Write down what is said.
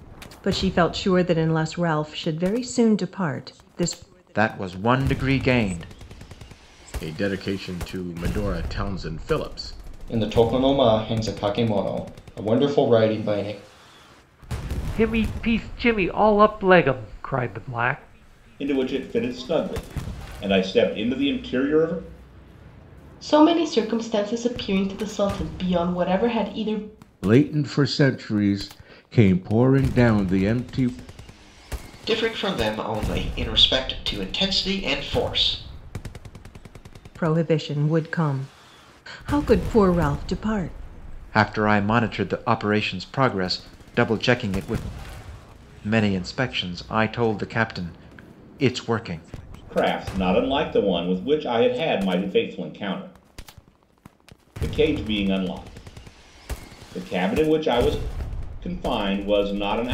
But she felt sure that unless Ralph should very soon depart, that was 1 degree gained. A dedication to Medora Townsend Phillips. In the tokonoma hangs a kakemono, a wonderful writing by an... Himmy piece Jimmy all up leg'em, cried the black. Into which it fitted snugly, and I stepped into the interior of it. So many circumstances appearing to the Sultan beyond whatever had either... latent for centuries, came pouring down the empty... differing from them only in respect to intensity and force. Prohibition would come. How could poor Ralph depart? After I monitored the operation's progress, double-checking it with many inspections, I told the captain, it's working. Crafts not unlike the one with which I had had my fateful encounter. The cage being unlocked. The cabin in which I was confined was not an